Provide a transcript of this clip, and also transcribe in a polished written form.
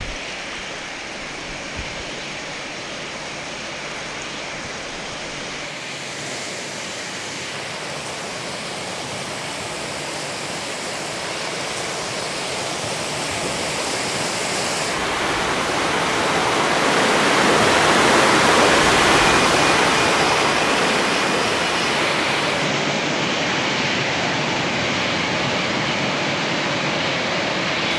(no speech)